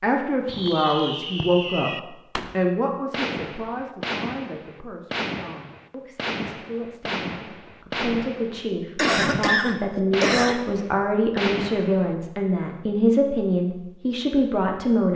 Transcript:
After a few hours, he woke up, and what was his surprise to find that the curse was gone. Oaks acquainted the chief with the fact that the Negro was already under surveillance and that, in his opinion, he should be brought to Mona